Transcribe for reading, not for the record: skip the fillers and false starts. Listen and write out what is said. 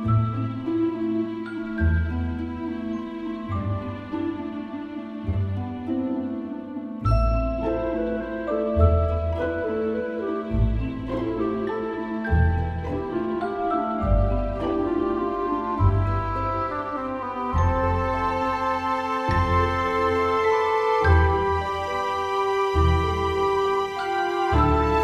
(no speech)